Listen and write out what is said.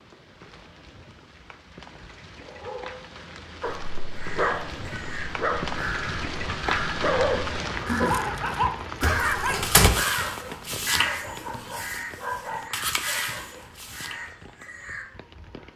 (no speech)